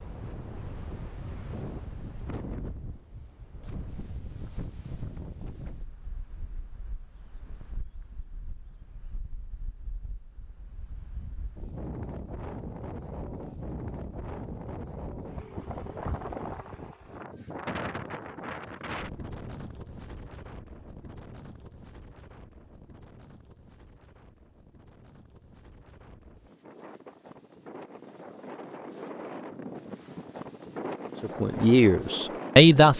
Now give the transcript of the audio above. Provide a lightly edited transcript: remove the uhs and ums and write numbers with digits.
Years